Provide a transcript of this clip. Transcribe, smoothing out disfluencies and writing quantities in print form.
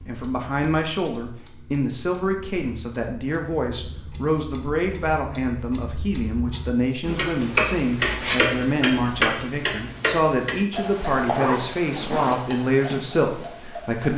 and from behind my shoulder, in the silvery cadence of that dear voice, rose the brave battle anthem of helium which the nation's women sing as their men march out to victory. I saw that each of the party had his face swathed in layers of silk. I could